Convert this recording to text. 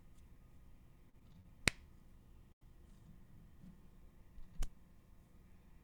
(no speech)